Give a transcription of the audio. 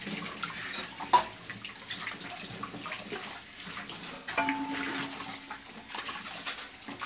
(no speech)